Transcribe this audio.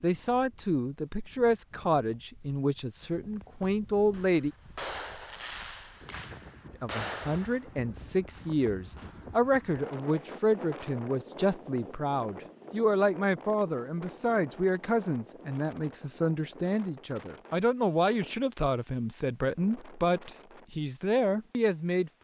They saw, too, the picturesque cottage in which a certain quaint old lady of 106 years, a record of which Fredericton was justly proud. "You are like my father, and besides, we are cousins, and that makes us understand each other." "I don't know why you should have thought of him," said Breton, "but he's there." "He has made